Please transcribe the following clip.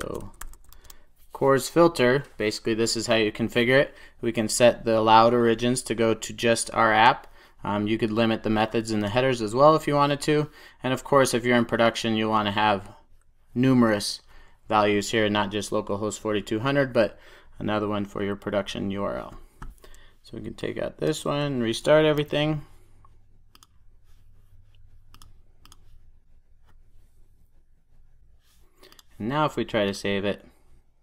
So Chords filter, basically this is how you configure it. We can set the allowed origins to go to just our app. You could limit the methods and the headers as well if you wanted to. And of course, if you're in production, you want to have numerous values here, not just localhost 4200, but another one for your production URL. So we can take out this one and restart everything. And now if we try to save it,